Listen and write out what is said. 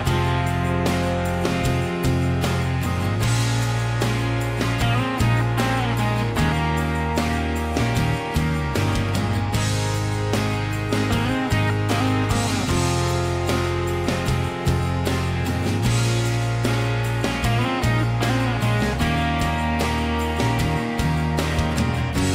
(no speech)